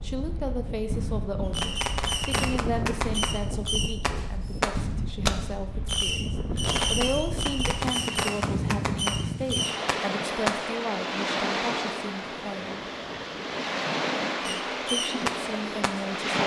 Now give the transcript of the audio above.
She looked at the faces of the audience, seeking in them the same sense of ridicule and perplexity she herself experienced, but they all seemed attentive to what was happening on the stage, and expressed delight which Natasha seemed to follow. If she had seen any more to say,